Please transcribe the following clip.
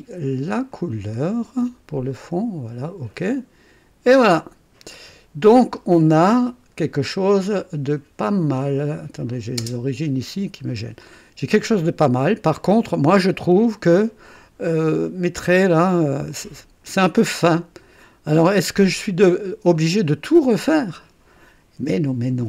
la couleur pour le fond, voilà, ok. Et voilà. Donc on a quelque chose de pas mal. Attendez, j'ai les origines ici qui me gênent. J'ai quelque chose de pas mal. Par contre, moi je trouve que mes traits là, c'est un peu fin. Alors est-ce que je suis obligé de tout refaire? Mais non, mais non.